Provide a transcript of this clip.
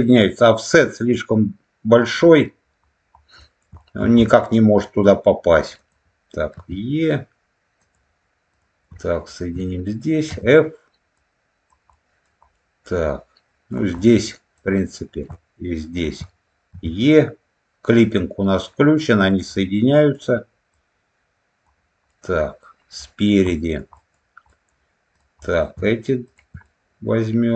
офсет слишком большой. Он никак не может туда попасть. Так, Е. Так, соединим здесь. F. Так, ну здесь, в принципе, и здесь Е. Клиппинг у нас включен, они соединяются. Так, спереди. Так, эти возьмем.